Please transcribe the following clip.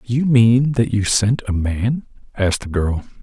"You mean that you sent a man?" asked the girl.